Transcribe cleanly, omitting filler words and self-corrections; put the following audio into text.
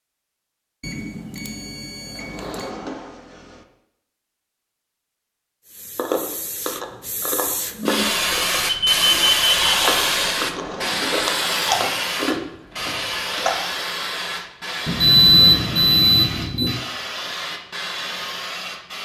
(no speech)